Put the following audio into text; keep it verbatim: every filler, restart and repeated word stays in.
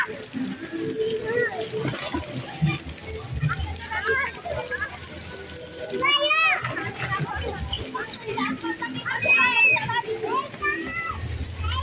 (no speech)